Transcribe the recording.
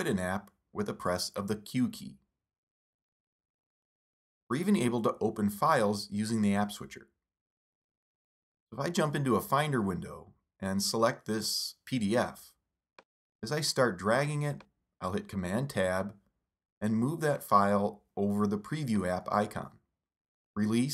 an app with a press of the Q key. We're even able to open files using the app switcher. If I jump into a Finder window and select this PDF, as I start dragging it, I'll hit Command-Tab and move that file over the Preview app icon. Release